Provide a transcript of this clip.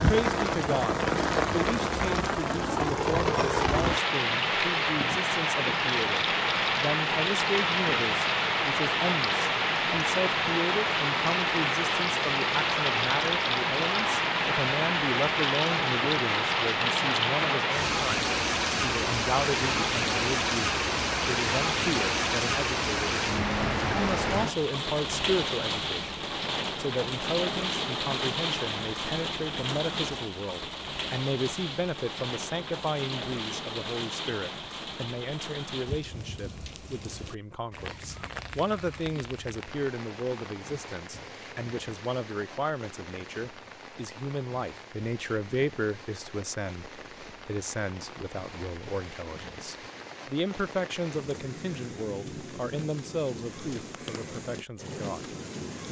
Praise be to God. The least change produced in the form of a small spring proves the existence of a creator. Then can this great universe, which is endless, be self-created and come into existence from the action of matter and the elements? If a man be left alone in the wilderness where he sees none of his own kind, he will undoubtedly become a great being. It is then clear that an educator is needed. He must also impart spiritual education, so that intelligence and comprehension may penetrate the metaphysical world, and may receive benefit from the sanctifying breeze of the Holy Spirit, and may enter into relationship with the Supreme Concourse. One of the things which has appeared in the world of existence, and which is one of the requirements of nature, is human life. The nature of vapor is to ascend. It ascends without will or intelligence. The imperfections of the contingent world are in themselves a proof of the perfections of God.